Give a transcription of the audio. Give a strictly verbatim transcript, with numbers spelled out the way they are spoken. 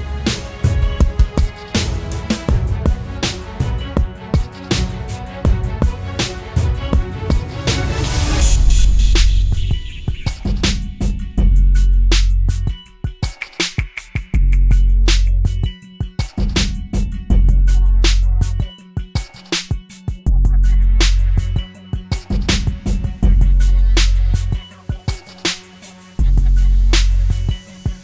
(no speech)